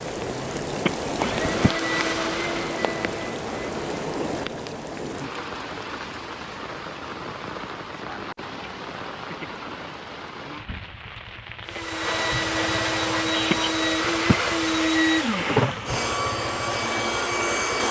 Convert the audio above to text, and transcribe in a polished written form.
(no speech)